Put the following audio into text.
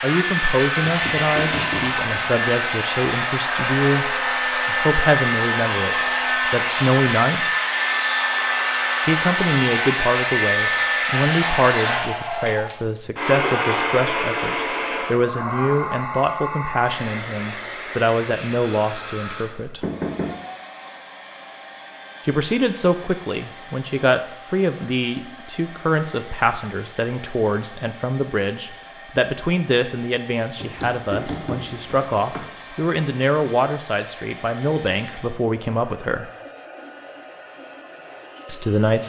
Are you composed enough, said I, to speak on a subject which so interested you? I hope heaven may remember it. That snowy night? He accompanied me a good part of the way, and when we parted with a prayer for the success of this fresh effort, there was a new and thoughtful compassion in him that I was at no loss to interpret. She proceeded so quickly, when she got free of the two currents of passengers setting towards and from the bridge, that between this and the advance she had of us when she struck off, we were in the narrow waterside street by Millbank before we came up with her. As to the night's